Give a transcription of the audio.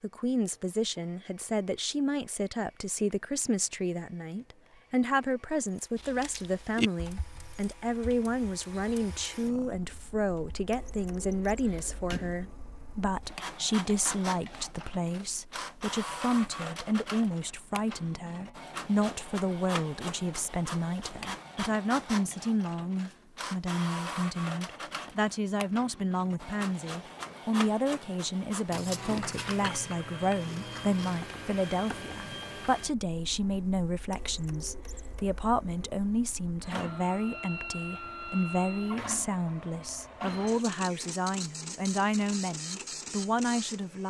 The Queen's physician had said that she might sit up to see the Christmas tree that night and have her presents with the rest of the family, and everyone was running to and fro to get things in readiness for her. But she disliked the place, which affronted and almost frightened her. Not for the world would she have spent a night there. "But I've not been sitting long," Madame May continued. "That is, I've not been long with Pansy." On the other occasion, Isabel had thought it less like Rome than like Philadelphia, but today she made no reflections. The apartment only seemed to her very empty and very soundless. "Of all the houses I know, and I know many, the one I should have liked